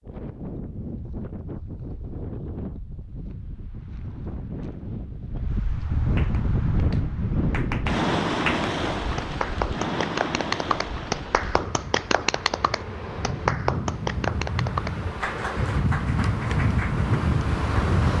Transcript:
(no speech)